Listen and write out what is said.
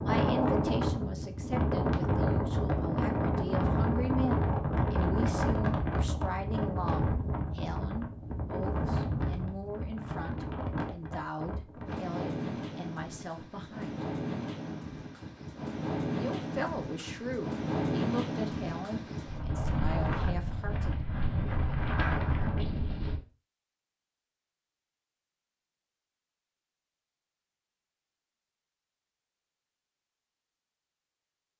My invitation was accepted with the usual alacrity of hungry men, and we soon were striding along, Helen, Oakes, and Moore in front, and Dowd, Elliott, and myself behind. The old fellow was shrewd. He looked at Helen and smiled half-heartedly.